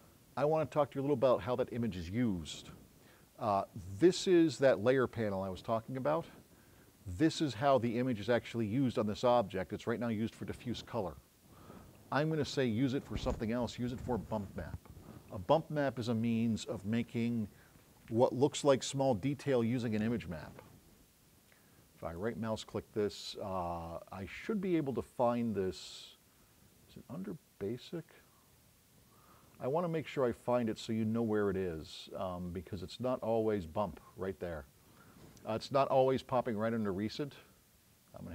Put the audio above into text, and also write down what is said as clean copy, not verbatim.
I want to talk to you a little about how that image is used. This is that layer panel I was talking about. This is how the image is actually used on this object. It's right now used for diffuse color. I'm going to say use it for something else. Use it for a bump map. A bump map is a means of making what looks like small detail using an image map. If I right mouse click this, I should be able to find this. Is it under basic? I want to make sure I find it so you know where it is, because it's not always bump right there. It's not always popping right under recent.